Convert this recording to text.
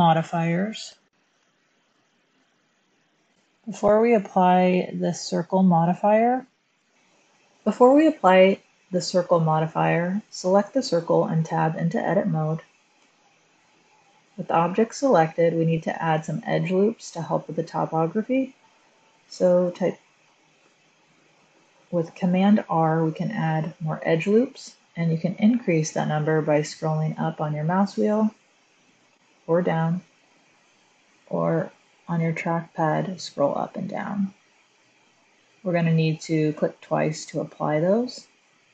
modifiers. Before we apply the circle modifier, select the circle and tab into edit mode. With the object selected, we need to add some edge loops to help with the topography. So with Command R, we can add more edge loops, and you can increase that number by scrolling up on your mouse wheel or down, or on your trackpad, scroll up and down. We're going to need to click twice to apply those.